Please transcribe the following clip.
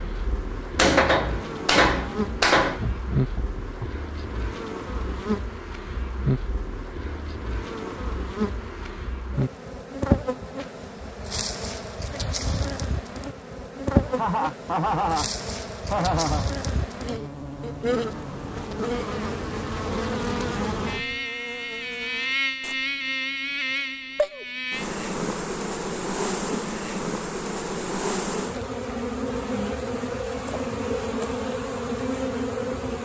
(no speech)